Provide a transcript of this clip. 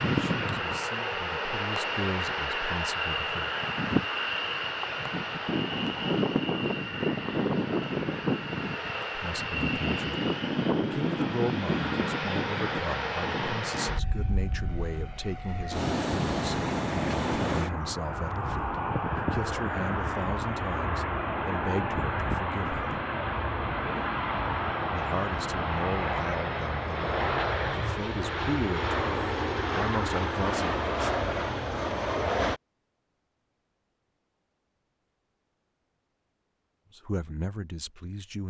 She was received by the prettiest girls it was possible to find. Possible attention. The king of the gold mines was kind of overcome by the princess's good-natured way of taking his own things and throwing himself at her feet. He kissed her hand 1,000 times and begged her to forgive him. My heart is still more wild than mine, for fate is cruel to me. Why must I thus this? Who have never displeased you